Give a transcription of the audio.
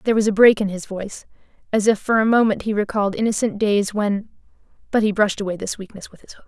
There was a break in his voice, as if for a moment he recalled innocent days when... But he brushed away this weakness with his hook.